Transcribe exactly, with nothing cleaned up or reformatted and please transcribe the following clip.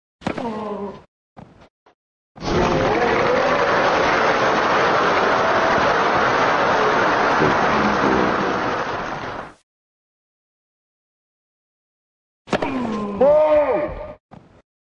(no speech)